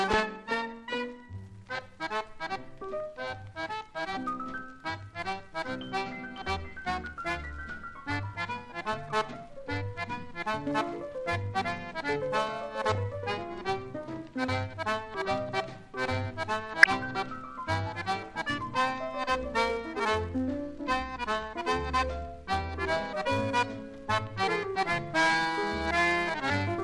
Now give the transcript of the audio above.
(no speech)